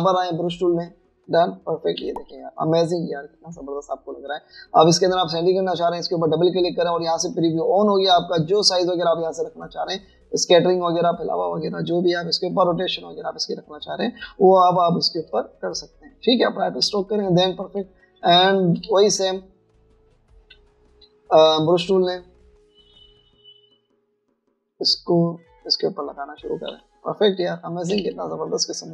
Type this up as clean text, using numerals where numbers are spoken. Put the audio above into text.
Number आए Bruce tool में, done, perfect. ये देखिए अमेजिंग यार, कितना जबरदस्त आपको लग रहा है। अब इसके अंदर आप सेंडिंग करना चाह रहे हैं, इसके ऊपर डबल क्लिक करें और यहाँ से प्रीव्यू ऑन हो गया आपका। जो साइज वगैरह आप यहाँ से रखना चाह रहे हैं, स्कैटरिंग वगैरह, फैलावा वगैरह, जो भी आप इसके ऊपर रोटेशन वगैरह आप इसके रखना चाह रहे हैं वो अब आप इसके ऊपर कर सकते हैं। ठीक है, अप्लाई टू स्ट्रोक करें, देन परफेक्ट। एंड वही सेम ब्रश टूल ने इसको इसके ऊपर लगाना शुरू करें, परफेक्ट यार, अमेजिंग, कितना जबरदस्त किस्म